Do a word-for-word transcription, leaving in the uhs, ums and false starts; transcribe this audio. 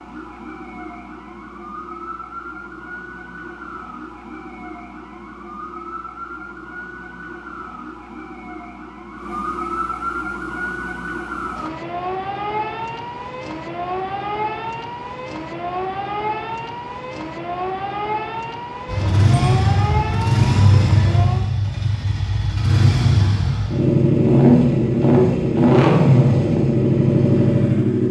(no speech)